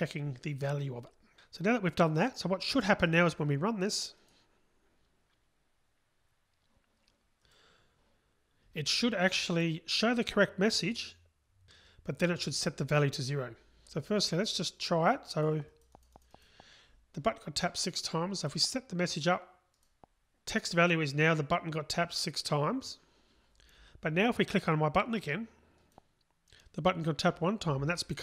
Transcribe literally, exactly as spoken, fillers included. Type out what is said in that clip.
checking the value of it. So now that we've done that, so what should happen now is when we run this, it should actually show the correct message, but then it should set the value to zero. So firstly, let's just try it. So the button got tapped six times. So if we set the message up, text value is now the button got tapped six times. But now if we click on my button again, the button got tapped one time, and that's because